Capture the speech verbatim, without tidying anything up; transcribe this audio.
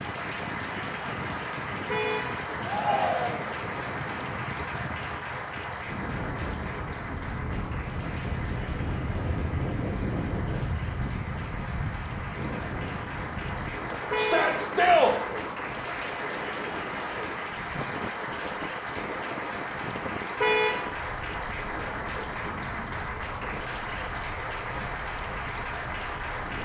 Stand still!